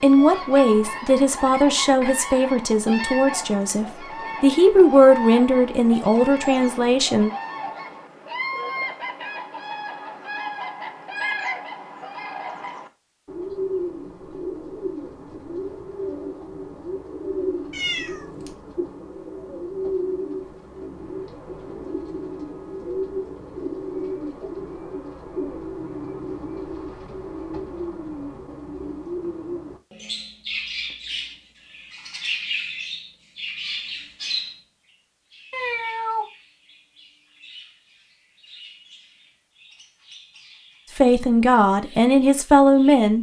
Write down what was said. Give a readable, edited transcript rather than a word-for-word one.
In what ways did his father show his favoritism towards Joseph? The Hebrew word rendered in the older translation faith in God and in his fellow men